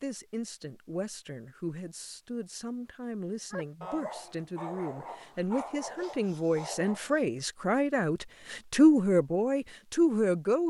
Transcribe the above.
this instant, Western, who had stood some time listening, burst into the room, and with his hunting voice and phrase cried out, "To her, boy, to her, go